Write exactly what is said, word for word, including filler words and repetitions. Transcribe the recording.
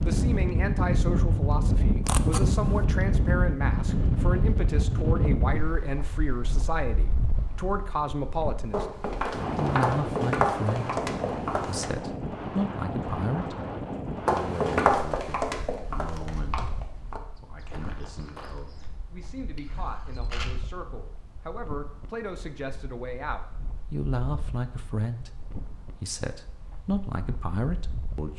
The seeming antisocial philosophy was a somewhat transparent mask for an impetus toward a wider and freer society, toward cosmopolitanism. Not like a friend, he said, not like a pirate. So I cannot listen to Plato. We seem to be caught in a hopeless circle. However, Plato suggested a way out. You laugh like a friend, he said, not like a pirate. Would